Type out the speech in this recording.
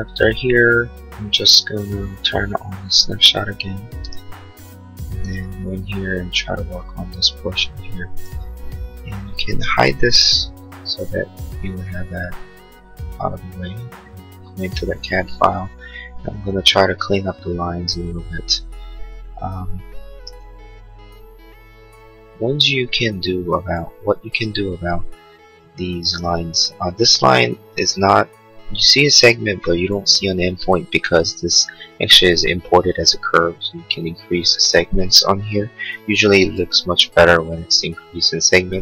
After here, I'm just gonna turn on the snapshot again, and then go in here and try to work on this portion here. And you can hide this so that you will have that out of the way. Go into the CAD file. I'm gonna try to clean up the lines a little bit. What you can do about these lines. This line is not. You see a segment, but you don't see an endpoint because this actually is imported as a curve. So you can increase the segments on here. Usually it looks much better when it's increased in segments.